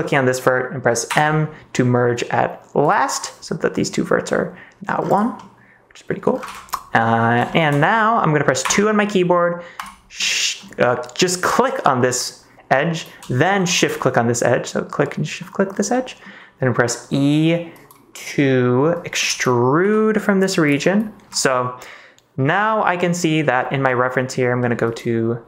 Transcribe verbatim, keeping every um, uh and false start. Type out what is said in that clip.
Clicking on this vert and press M to merge at last so that these two verts are now one, which is pretty cool. Uh, and now I'm gonna press two on my keyboard, uh, just click on this edge, then shift click on this edge. So click and shift click this edge, then press E to extrude from this region. So now I can see that in my reference here, I'm gonna go to